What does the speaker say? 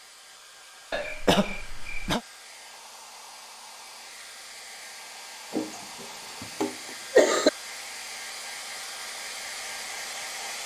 (no speech)